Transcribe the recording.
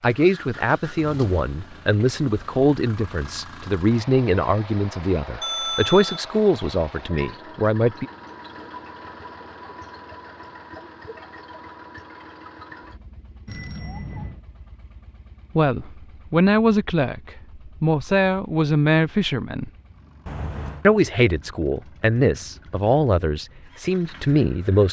I gazed with apathy on the one and listened with cold indifference to the reasoning and arguments of the other. A choice of schools was offered to me, where I might be... Well, when I was a clerk, Morcerf was a mere fisherman. I always hated school, and this, of all others, seemed to me the most